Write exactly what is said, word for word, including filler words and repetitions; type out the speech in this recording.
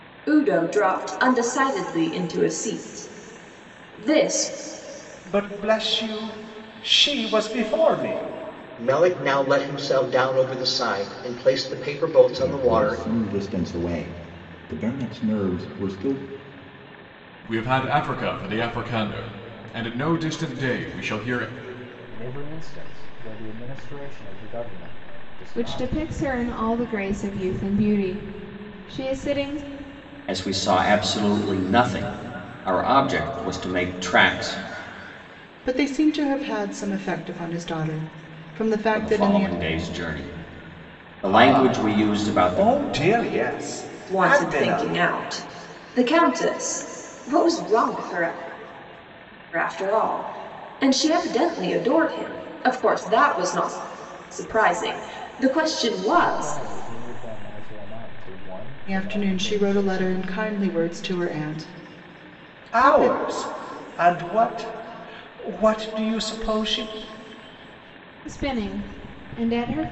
Udo dropped undecidedly into a seat. This... But bless you, she was before me. Melick now let himself down over the side and placed the paper boats on the water. Some distance away, the baronet's nerves were still... We have had Africa for the Afrikander, and at no distant day we shall hear it. In every instance where the administration of the government... Which depicts her in all the grace of youth and beauty. She is sitting... As we saw absolutely nothing, our object was to make tracks. But they seem to have had some effect upon his daughter, from the fact that in the following day's journey, the language we used about the... Oh dear, yes. Wanted thinking out. The Countess. What was wrong with her after all? And she evidently adored him. Of course, that was not surprising. The question was... In the afternoon, she wrote a letter in kindly words to her aunt. Ours? And what... what do you suppose she... Spinning, and at her